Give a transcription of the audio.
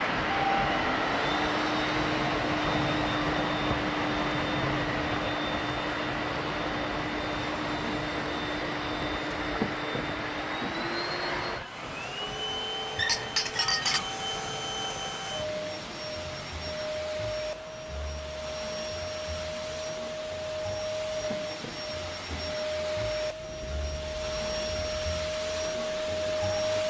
(no speech)